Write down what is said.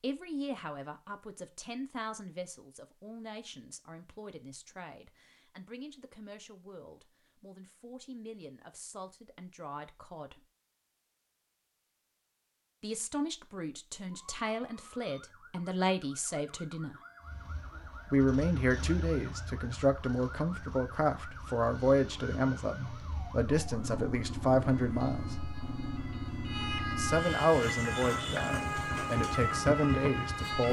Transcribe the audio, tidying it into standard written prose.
Every year, however, upwards of 10,000 vessels of all nations are employed in this trade and bring into the commercial world more than 40 million of salted and dried cod. The astonished brute turned tail and fled, and the lady saved her dinner. We remained here 2 days to construct a more comfortable craft for our voyage to the Amazon, a distance of at least 500 miles. 7 hours in the voyage to the island, and it takes 7 days to pull